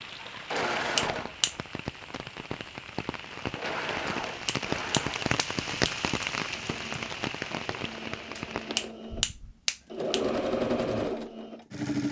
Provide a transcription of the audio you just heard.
(no speech)